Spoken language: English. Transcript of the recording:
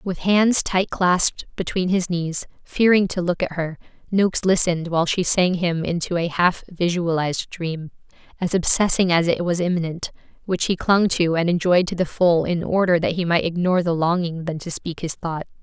With hands tight clasped between his knees, fearing to look at her, Nooks listened while she sang him into a half-visualized dream, as obsessing as it was imminent, which he clung to and enjoyed to the full in order that he might ignore the longing than to speak his thought.